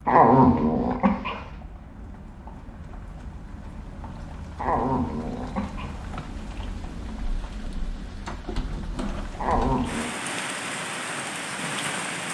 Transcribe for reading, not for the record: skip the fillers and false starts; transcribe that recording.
(no speech)